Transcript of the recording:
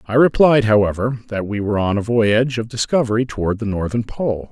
I replied, however, that we were on a voyage of discovery toward the Northern Pole.